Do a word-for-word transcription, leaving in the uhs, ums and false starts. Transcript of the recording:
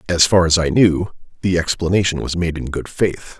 As far as I knew, the explanation was made in good faith.